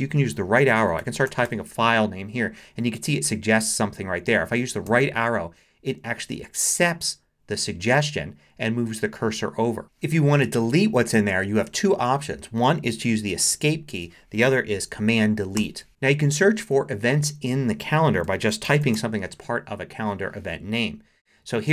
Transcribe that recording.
you can use the right arrow. I can start typing a file name here and you can see it suggests something right there. If I use the right arrow it actually accepts the suggestion and moves the cursor over. If you want to delete what's in there you have two options. One is to use the escape key. The other is Command Delete. Now you can search for events in the calendar by just typing something that's part of a calendar event name. So here